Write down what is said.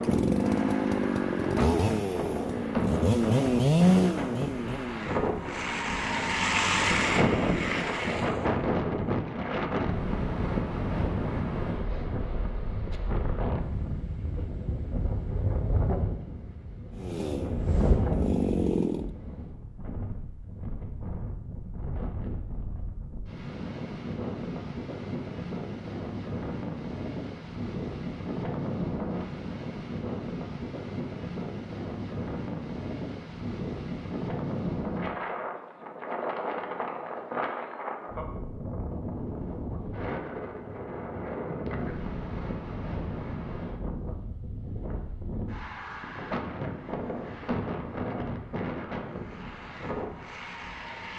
(no speech)